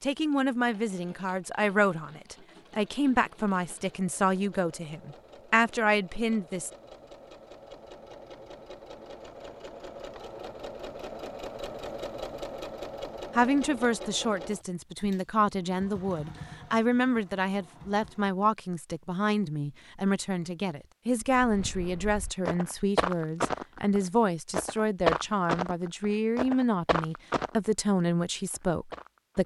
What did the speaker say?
Taking one of my visiting cards, I wrote on it, "I came back for my stick and saw you go to him." After I had pinned this... Having traversed the short distance between the cottage and the wood, I remembered that I had left my walking stick behind me and returned to get it. His gallantry addressed her in sweet words, and his voice destroyed their charm by the dreary monotony of the tone in which he spoke. The